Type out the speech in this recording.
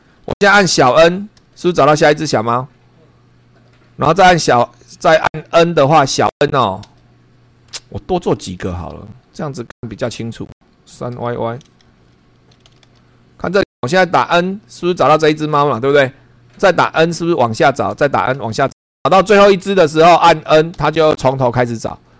我现在按小 n， 是不是找到下一只小猫？然后再按 n 的话，小 n 哦，我多做几个好了，这样子看比较清楚。3yy， 看这里，我现在打 n， 是不是找到这一只猫了？对不对？再打 n， 是不是往下找？再打 n 往下找，找到最后一只的时候按 n， 它就从头开始找。